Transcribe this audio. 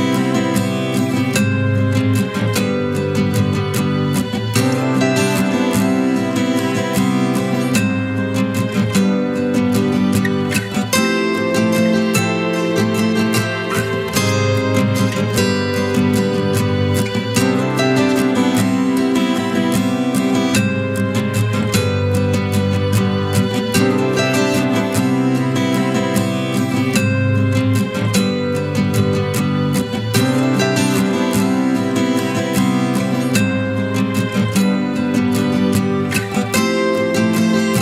(no speech)